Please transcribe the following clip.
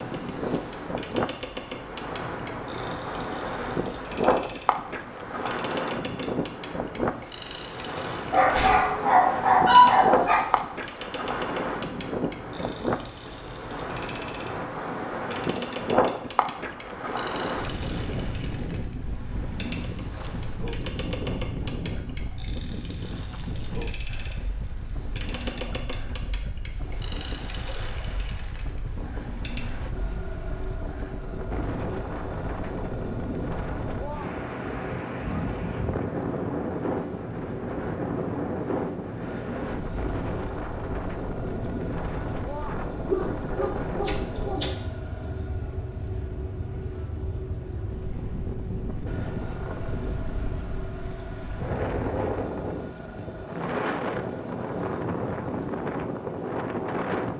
(no speech)